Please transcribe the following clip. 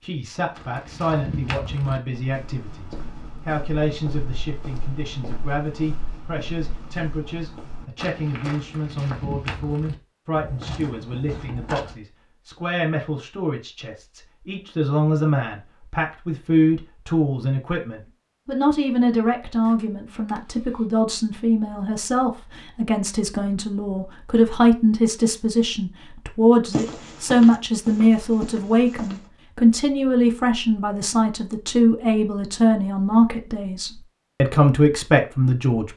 She sat back, silently watching my busy activities. Calculations of the shifting conditions of gravity, pressures, temperatures, a checking of the instruments on the board before me. Frightened stewards were lifting the boxes, square metal storage chests, each as long as a man, packed with food, tools and equipment. But not even a direct argument from that typical Dodgson female herself against his going to law could have heightened his disposition towards it so much as the mere thought of Wakem, continually freshened by the sight of the too able attorney on market days. He had come to expect from the George